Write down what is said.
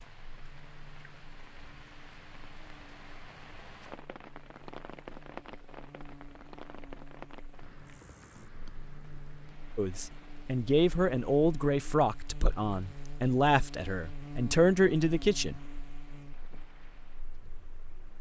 And gave her an old gray frock to put on, and laughed at her, and turned her into the kitchen.